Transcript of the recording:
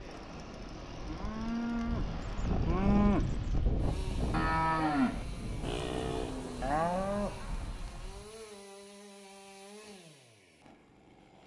(no speech)